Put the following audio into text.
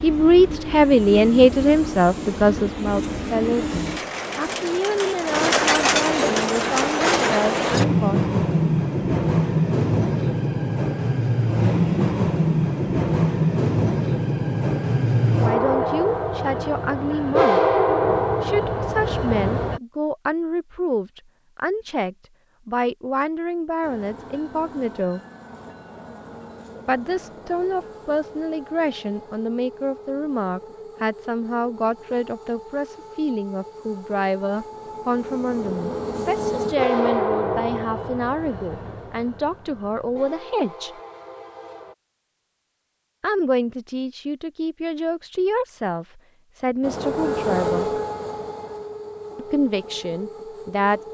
He breathed heavily and hated himself because his mouth fell open. After nearly an hour's not driving, they found themselves in Cork. Why don't you shut your ugly mouth? Should such men go unreproved, unchecked by wandering baronets incognito? But this tone of personal aggression on the maker of the remark had somehow got rid of the oppressive feeling of Hoopdriver conformandum. Festus Derriman rode by half an hour ago and talked to her over the hedge. I'm going to teach you to keep your jokes to yourself, said Mr. Hoopdriver. Conviction that